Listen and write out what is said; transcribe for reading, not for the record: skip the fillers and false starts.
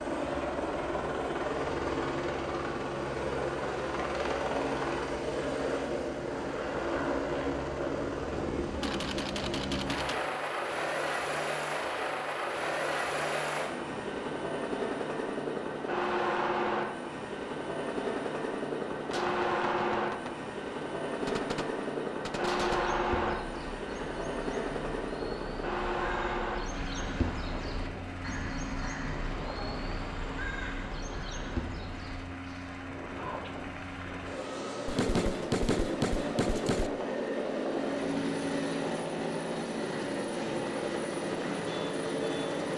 (no speech)